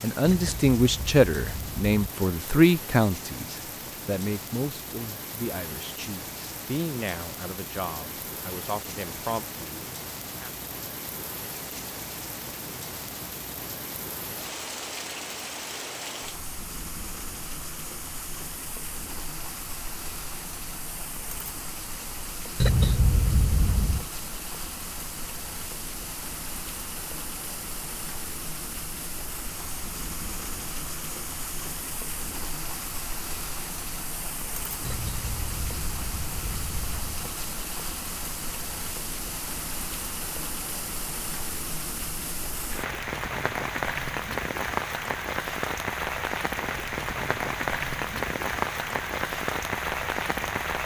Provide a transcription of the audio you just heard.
an undistinguished cheddar named for the 3 counties that make most of the Irish cheese. Being now out of a job, I was offered impromptu.